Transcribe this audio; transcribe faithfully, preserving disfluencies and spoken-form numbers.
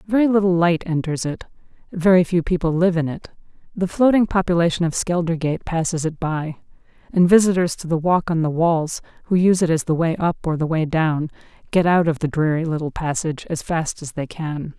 Very little light enters it. Very few people live in it. The floating population of Skeldergate passes it by, and visitors to the walk on the walls, who use it as the way up or the way down, get out of the dreary little passage as fast as they can.